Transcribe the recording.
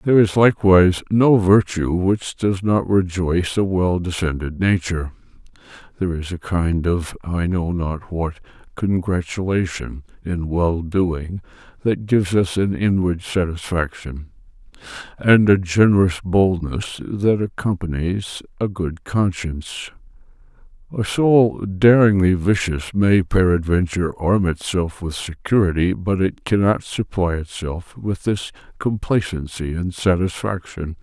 There is likewise no virtue which does not rejoice a well-descended nature. There is a kind of, I know not what, congratulation in well-doing that gives us an inward satisfaction, and a generous boldness that accompanies a good conscience. A soul daringly vicious may peradventure arm itself with security, but it cannot supply itself with this complacency and satisfaction.